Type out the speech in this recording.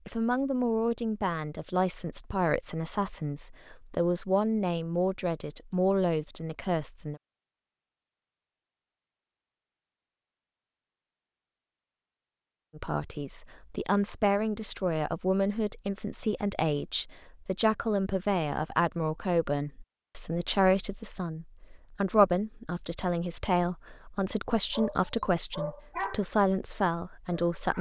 If among the marauding band of licensed pirates and assassins there was one name more dreaded, more loathed and accursed than the parties, the unsparing destroyer of womanhood, infancy and age, the jackal and purveyor of Admiral Cockburn and the Chariot of the Sun. And Robin, after telling his tale, answered question after question, till silence fell, and all sat